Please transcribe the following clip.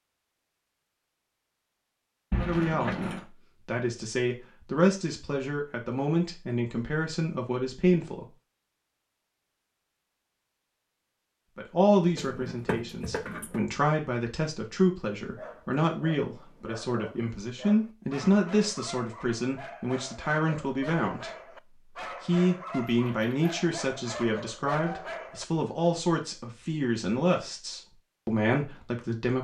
The reality. That is to say, the rest is pleasure at the moment and in comparison of what is painful. But all these representations, when tried by the test of true pleasure, are not real, but a sort of imposition? And is not this the sort of prison in which the tyrant will be bound? He, who being by nature such as we have described, is full of all sorts of fears and lusts. Man, like the